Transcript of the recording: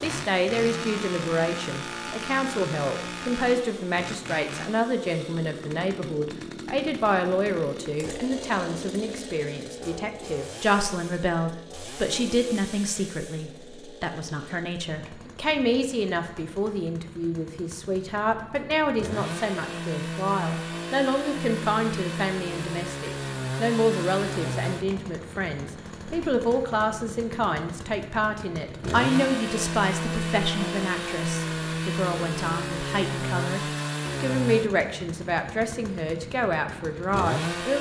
This day there is due deliberation, a council held, composed of the magistrates and other gentlemen of the neighbourhood, aided by a lawyer or two and the talents of an experienced detective. Jocelyn rebelled, but she did nothing secretly. That was not her nature. Came easy enough before the interview with his sweetheart, but now it is not so much worthwhile. No longer confined to the family and domestics, no more the relatives and intimate friends. People of all classes and kinds take part in it. I know you despise the profession of an actress, the girl went on with heightened colour, giving me directions about dressing her to go out for a drive.